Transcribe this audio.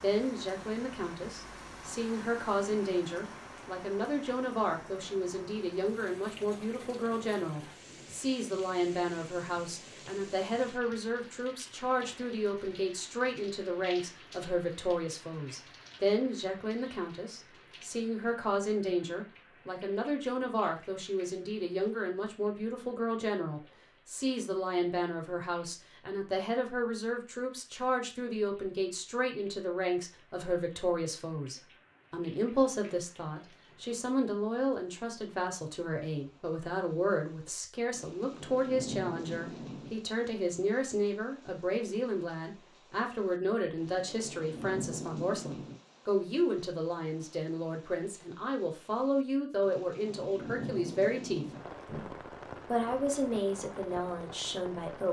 Then Jacqueline the Countess, seeing her cause in danger, like another Joan of Arc, though she was indeed a younger and much more beautiful girl general, seized the lion banner of her house, and at the head of her reserve troops charged through the open gate straight into the ranks of her victorious foes. Then Jacqueline the Countess, seeing her cause in danger, like another Joan of Arc, though she was indeed a younger and much more beautiful girl general, seized the lion banner of her house, and at the head of her reserve troops charged through the open gate straight into the ranks of her victorious foes. On the impulse of this thought, she summoned a loyal and trusted vassal to her aid, but without a word, with scarce a look toward his challenger, he turned to his nearest neighbor, a brave Zealand lad, afterward noted in Dutch history Francis van Borselen. "Go you into the lion's den, Lord Prince, and I will follow you, though it were into old Hercules' very teeth." But I was amazed at the knowledge shown by Oak